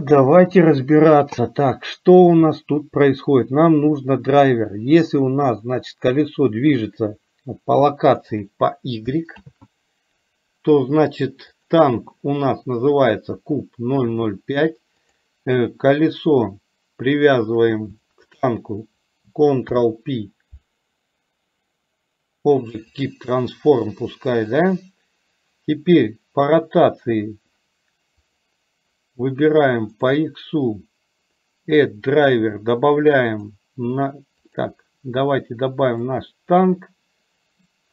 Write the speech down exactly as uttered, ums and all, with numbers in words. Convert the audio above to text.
Давайте разбираться. Так, что у нас тут происходит? Нам нужно драйвер. Если у нас, значит, колесо движется по локации по Y, то, значит, танк у нас называется куб ноль ноль пять. Колесо привязываем к танку контрол пи. Object тип transform пускай, да? Теперь по ротации выбираем по X, add driver, добавляем на, так, давайте добавим наш танк.